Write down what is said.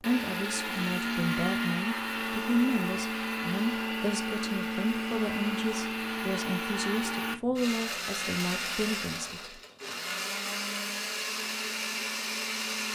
and others who might have been bad men, became members, and thus getting a friend for their energies, were as enthusiastic for the law as they might have been against it.